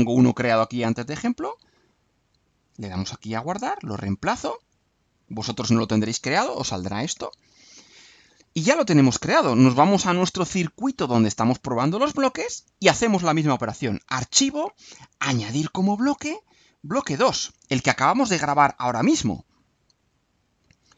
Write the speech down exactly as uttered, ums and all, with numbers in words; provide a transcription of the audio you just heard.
Tengo uno creado aquí antes de ejemplo. Le damos aquí a guardar, lo reemplazo. Vosotros no lo tendréis creado, os saldrá esto. Y ya lo tenemos creado. Nos vamos a nuestro circuito donde estamos probando los bloques y hacemos la misma operación. Archivo, añadir como bloque, bloque dos, el que acabamos de grabar ahora mismo.